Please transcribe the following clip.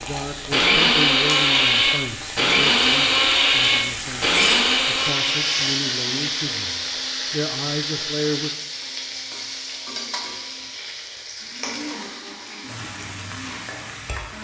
dark with something waving on the fence. The classic mini lonely figure. Their eyes aflare with